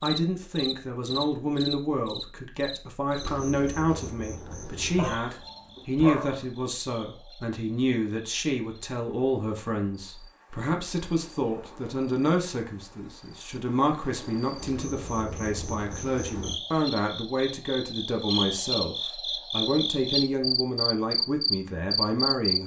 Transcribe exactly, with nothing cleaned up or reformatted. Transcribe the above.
I didn't think there was an old woman in the world could get a five pound note out of me, but she had. He knew that it was so, and he knew that she would tell all her friends. Perhaps it was thought that under no circumstances should a marquis be knocked into the fireplace by a clergyman. I found out the way to go to the devil myself. I won't take any young woman I like with me there by marrying her.